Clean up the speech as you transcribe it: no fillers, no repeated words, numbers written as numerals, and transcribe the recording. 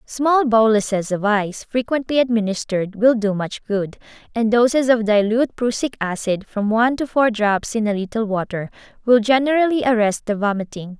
Small boluses of ice frequently administered will do much good, and doses of dilute prussic acid from 1 to 4 drops in a little water will generally arrest the vomiting.